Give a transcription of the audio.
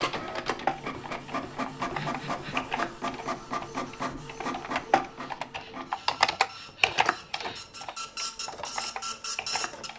(no speech)